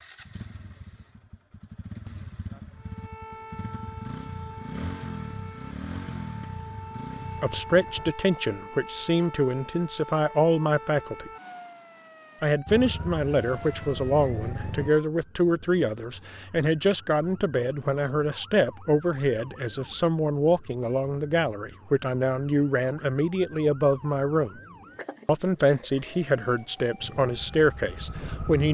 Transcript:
of stretched attention which seemed to intensify all my faculty. I had finished my letter, which was a long one, together with 2 or 3 others, and had just got into bed when I heard a step overhead as of someone walking along the gallery, which I now knew ran immediately above my room. I often fancied he had heard steps on his staircase, when he